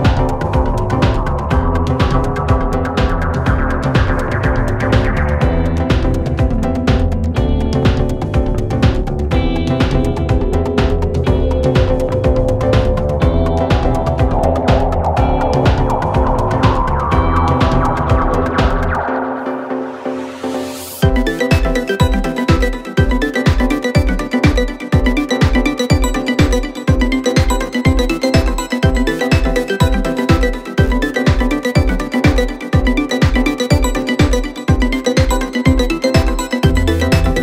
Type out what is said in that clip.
(no speech)